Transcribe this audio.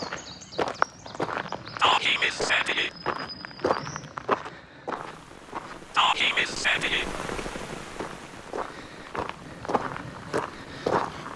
Our team is sending it. Our team is sending it.